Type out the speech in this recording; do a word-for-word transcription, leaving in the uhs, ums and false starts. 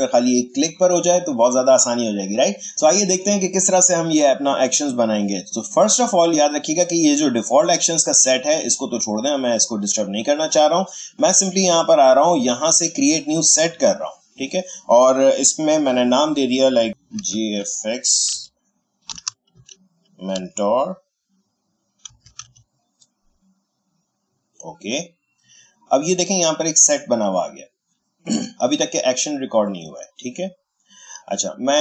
खाली एक क्लिक पर हो जाए तो बहुत ज्यादा आसानी हो जाएगी, राइट। सो आइए देखते हैं कि किस तरह से हम ये अपना एक्शंस बनाएंगे। तो फर्स्ट ऑफ ऑल याद रखिएगा कि ये जो डिफॉल्ट एक्शंस का सेट है इसको तो छोड़ दें, मैं इसको डिस्टर्ब नहीं करना चाह रहा हूं। मैं सिंपली यहां पर आ रहा हूं, यहां से क्रिएट न्यू सेट कर रहा हूं, ठीक है। और इसमें मैंने नाम दे दिया लाइक जी एफ एक्स मेंटोर, ओके। अब ये देखें यहां पर एक सेट बना हुआ आ गया, अभी तक के एक्शन रिकॉर्ड नहीं हुआ है, ठीक है। अच्छा, मैं